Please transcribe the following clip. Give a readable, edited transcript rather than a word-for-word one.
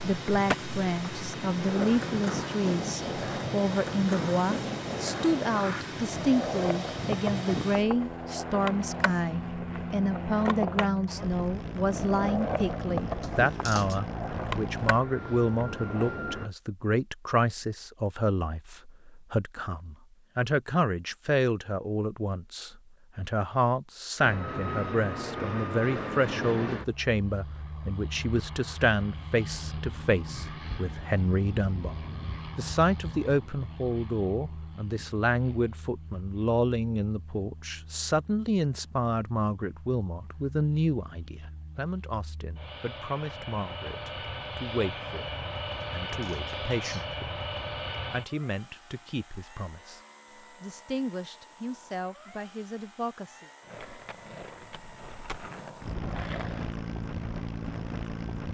The black branches of the leafless trees over in the Bois stood out distinctly against the grey, stormy sky, and upon the ground snow was lying thickly. That hour, which Margaret Wilmot had looked as the great crisis of her life, had come, and her courage failed her all at once, and her heart sank in her breast on the very threshold of the chamber in which she was to stand face to face with Henry Dunbar. The sight of the open hall door, and this languid footman lolling in the porch, suddenly inspired Margaret Wilmot with a new idea. Clement Austin had promised Margaret to wait for him, and to wait patiently, and he meant to keep his promise. Distinguished himself by his advocacy.